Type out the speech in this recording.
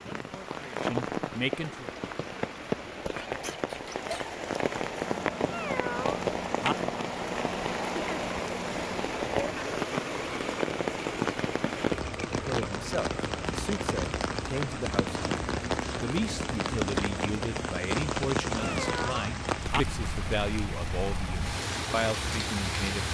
May control. Himself, the soothsayer, came to the house. The least utility yielded by any portion of the supply fixes the value of all the units, while speaking of native